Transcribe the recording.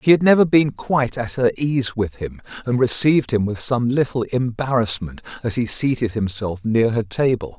He had never been quite at her ease with him, and received him with some little embarrassment as he seated himself near her table.